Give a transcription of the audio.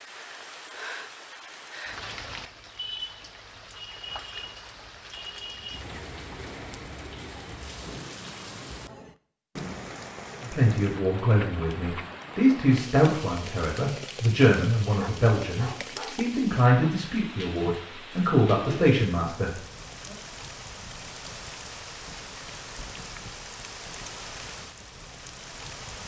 Plenty of warm clothing with me. These two stout ones, however, the German and one of the Belgians, seemed inclined to dispute the award and called up the station master.